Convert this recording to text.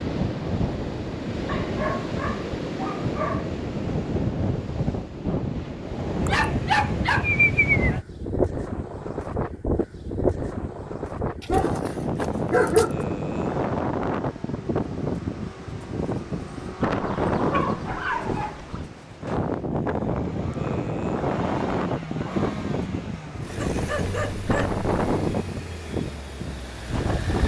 (no speech)